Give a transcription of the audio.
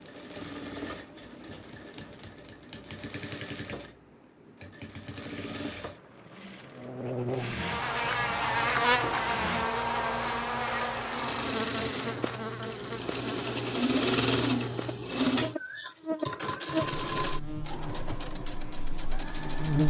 (no speech)